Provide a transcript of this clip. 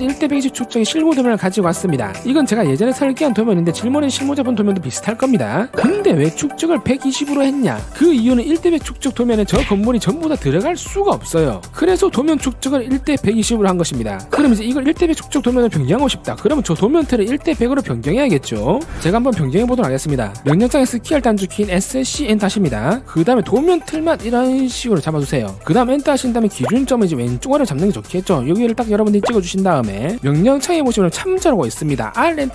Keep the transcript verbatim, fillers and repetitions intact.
일 대 베이지 초짜의 실무 도면을 가지고 왔습니다. 이건 제가 예전에 설계한 도면인데 질문의 실무자본 도면도 비슷할 겁니다. 근데 왜 축적을 백이십으로 했냐? 그 이유는 일 대 백 축적 도면에 저 건물이 전부 다 들어갈 수가 없어요. 그래서 도면 축적을 일 대 백이십으로 한 것입니다. 그럼 이제 이걸 일 대 백 축적 도면을 변경하고 싶다. 그러면 저 도면 틀을 일 대 백으로 변경해야겠죠. 제가 한번 변경해 보도록 하겠습니다. 명령장에 스키할 단주 키인 에스 씨 엔터 하십니다. 그 다음에 도면 틀만 이런 식으로 잡아주세요. 그 다음 엔터 하신 다음에 기준점을 이제 왼쪽 아래로 잡는 게 좋겠죠. 여기를 딱 여러분들이 찍어주신 다음에 명령창에 보시면 참조라고 있습니다. 알 엔터